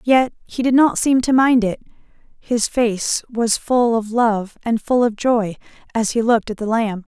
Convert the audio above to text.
Yet he did not seem to mind it. His face was full of love and full of joy as he looked at the lamb.